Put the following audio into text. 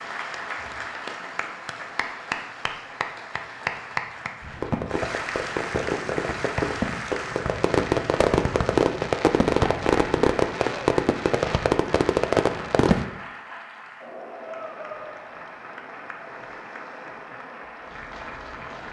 (no speech)